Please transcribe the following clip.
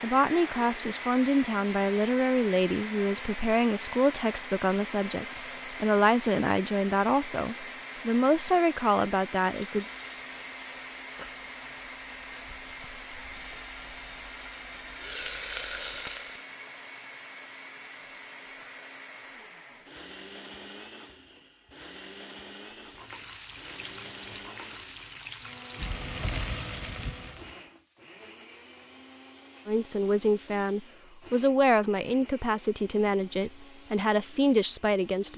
A botany class was formed in town by a literary lady who was preparing a school textbook on the subject, and Eliza and I joined that also. The most I recall about that is the and whizzing fan, was aware of my incapacity to manage it, and had a fiendish spite against